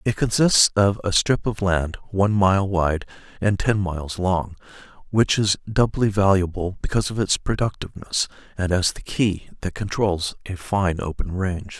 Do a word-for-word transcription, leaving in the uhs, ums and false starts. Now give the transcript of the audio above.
It consists of a strip of land one mile wide and ten miles long, which is doubly valuable because of its productiveness and as the key that controls a fine open range.